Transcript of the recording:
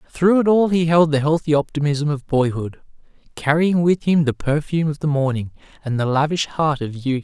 Through it all he held the healthy optimism of boyhood, carrying with him the perfume of the morning and the lavish heart of youth.